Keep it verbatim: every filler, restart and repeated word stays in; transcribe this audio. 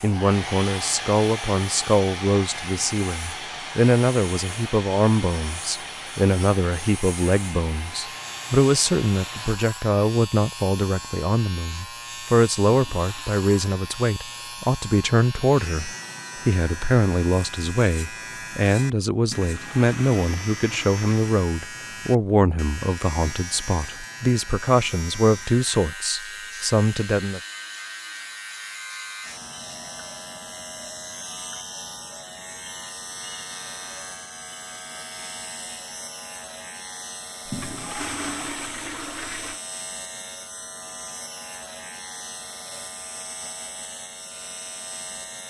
In one corner, skull upon skull rose to the ceiling. In another was a heap of arm bones. In another a heap of leg bones. But it was certain that the projectile would not fall directly on the moon, for its lower part, by reason of its weight, ought to be turned toward her. He had apparently lost his way, and, as it was late, met no one who could show him the road, or warn him of the haunted spot. These precautions were of two sorts, some to deaden the